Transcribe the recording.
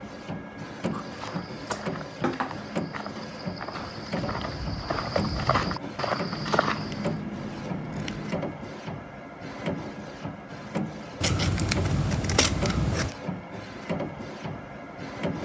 (no speech)